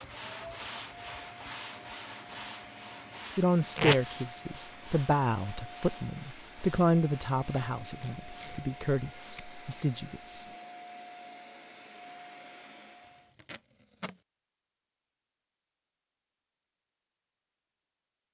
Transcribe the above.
Sit on staircases, to bow to footmen, to climb to the top of the house at night, to be courteous, assiduous.